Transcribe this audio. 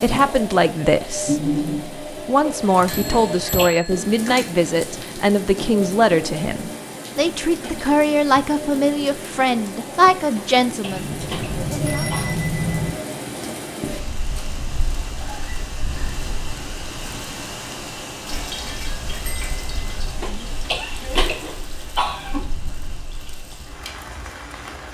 It happened like this. Once more he told the story of his midnight visit and of the king's letter to him. They treat the courier like a familiar friend, like a gentleman.